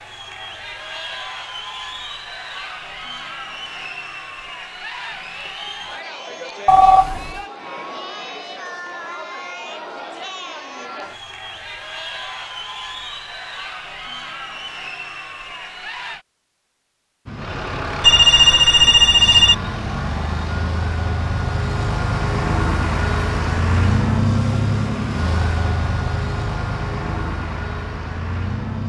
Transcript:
(no speech)